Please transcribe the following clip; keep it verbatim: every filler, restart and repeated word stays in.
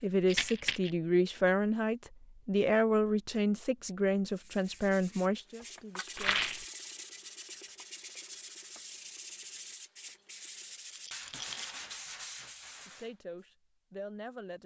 If it is sixty degrees Fahrenheit, the air will retain six grains of transparent moisture to the square. Potatoes, they'll never let